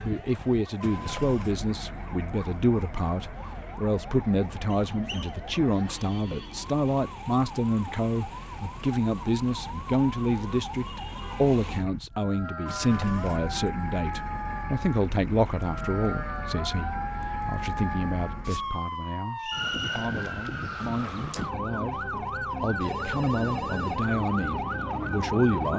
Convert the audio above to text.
If we're to do the swell business, we'd better do it apart, or else put an advertisement into the Cheer-On Star that Starlight, Marston and Co. are giving up business and going to leave the district, all accounts owing to be sent in by a certain date. I think I'll take Lockett after all, says he, after thinking about it best part of an hour. If I'm alone, I'll be at Cunnamulla on the day I'm in. Wish all you luck.